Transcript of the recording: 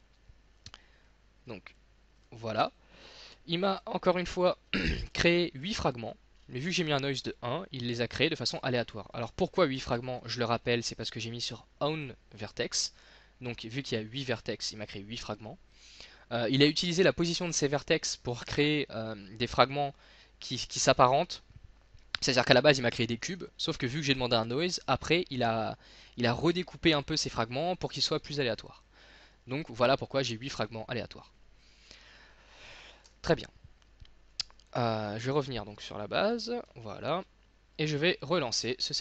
Donc voilà. Il m'a encore une fois créé 8 fragments. Mais vu que j'ai mis un noise de 1, il les a créés de façon aléatoire. Alors pourquoi 8 fragments? Je le rappelle, c'est parce que j'ai mis sur own vertex. Donc vu qu'il y a 8 vertex, il m'a créé 8 fragments. Il a utilisé la position de ces vertex pour créer des fragments qui s'apparentent. C'est-à-dire qu'à la base il m'a créé des cubes, sauf que vu que j'ai demandé un noise, après il a redécoupé un peu ces fragments pour qu'ils soient plus aléatoires. Donc voilà pourquoi j'ai 8 fragments aléatoires. Très bien. Je vais revenir donc sur la base, voilà, et je vais relancer ce